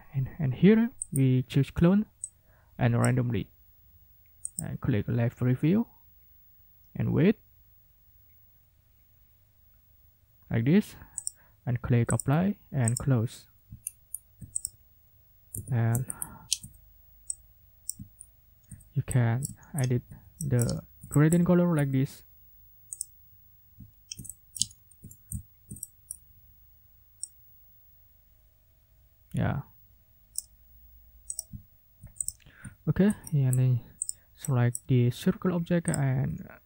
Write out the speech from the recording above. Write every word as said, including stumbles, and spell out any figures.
and, and here we choose clone and randomly, and click left preview and wait like this, and click apply and close, and you can edit the gradient color like this. Yeah, okay, and then select the circle object and